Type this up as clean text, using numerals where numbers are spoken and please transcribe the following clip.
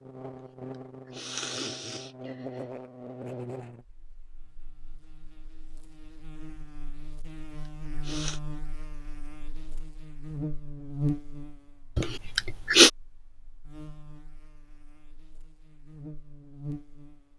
(no speech)